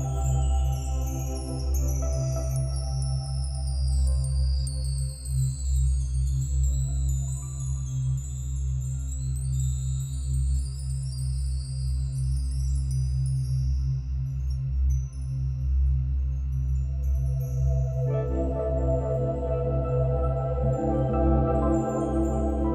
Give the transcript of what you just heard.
(no speech)